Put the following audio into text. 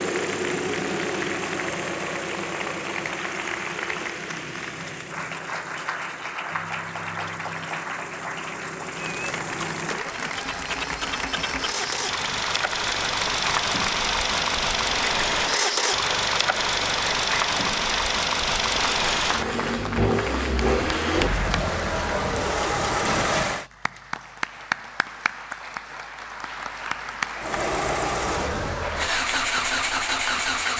(no speech)